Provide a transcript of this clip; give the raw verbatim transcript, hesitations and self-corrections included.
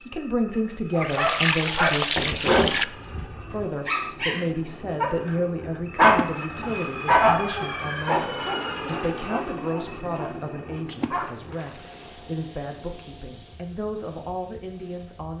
He can bring things together and then produce synthesis. Further, it may be said that nearly every kind of utility is conditioned on motion. If they count the gross product of an agent as rent, it is bad bookkeeping, and those of all the Indians on